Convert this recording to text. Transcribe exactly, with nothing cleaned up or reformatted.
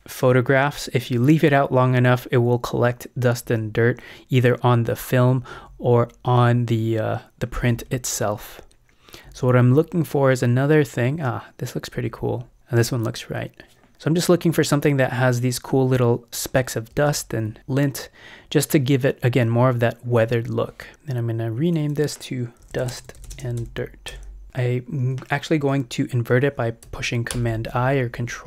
photographs. If you leave it out long enough, it will collect dust and dirt either on the film or on the uh, the print itself. So what I'm looking for is another thing. Ah, this looks pretty cool. And this one looks right. So I'm just looking for something that has these cool little specks of dust and lint, just to give it, again, more of that weathered look. And I'm gonna rename this to Dust and Dirt. I'm actually going to invert it by pushing Command I or Control